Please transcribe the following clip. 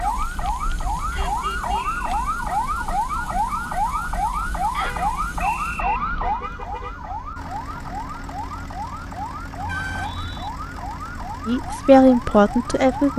It's very important to everyone.